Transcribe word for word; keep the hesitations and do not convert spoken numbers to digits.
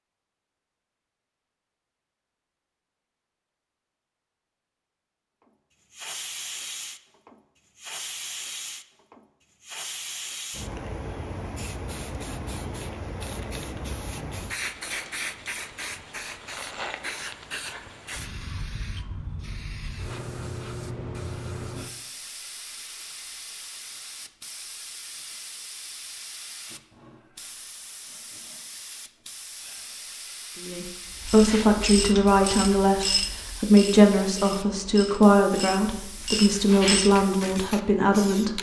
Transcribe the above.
Both the factory to the right and the left had made generous offers to acquire the ground, but Mister Milbur's landlord had been adamant